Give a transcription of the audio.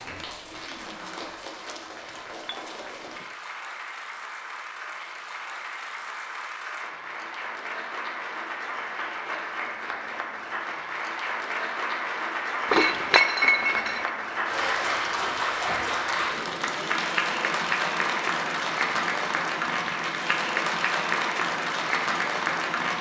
(no speech)